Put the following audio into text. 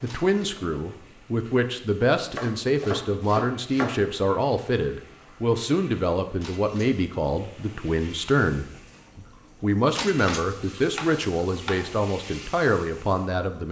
The twin screw, with which the best and safest of modern steamships are all fitted, will soon develop into what may be called the twin stern. We must remember that this ritual is based almost entirely upon that of the